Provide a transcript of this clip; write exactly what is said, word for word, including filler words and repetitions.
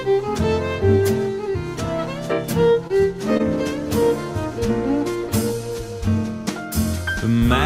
(no speech)